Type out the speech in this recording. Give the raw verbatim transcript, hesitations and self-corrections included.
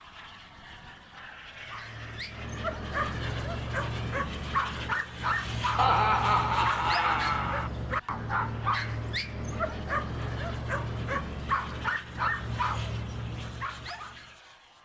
(no speech)